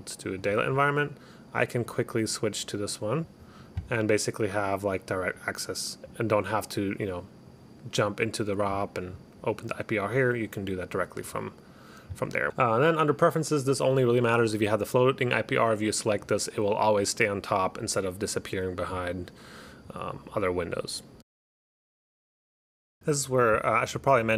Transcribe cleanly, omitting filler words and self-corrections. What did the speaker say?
Let's do a daylit environment. I can quickly switch to this one and basically have like direct access and don't have to, you know, jump into the ROP and open the IPR here. You can do that directly from there. Then under preferences, this only really matters if you have the floating IPR. If you select this, it will always stay on top instead of disappearing behind other windows. This is where I should probably mention